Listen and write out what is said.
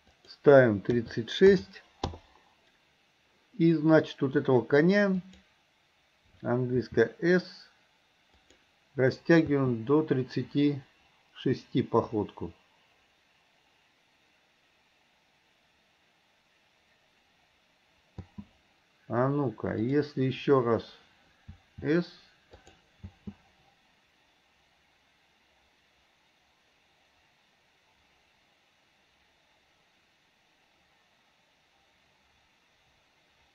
Ставим 36. И значит вот этого коня, английское S, растягиваем до 36 походку. А ну-ка, если еще раз S,